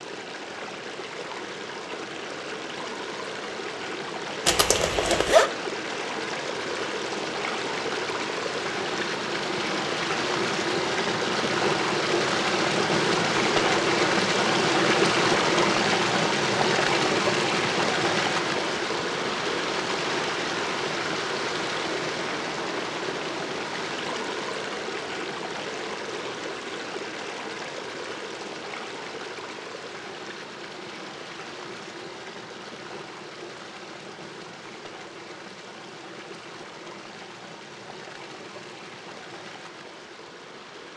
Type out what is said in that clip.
(no speech)